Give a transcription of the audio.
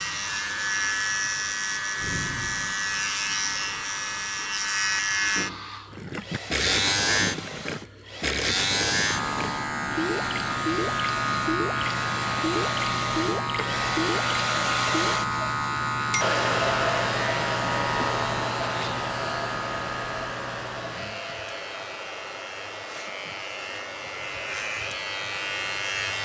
(no speech)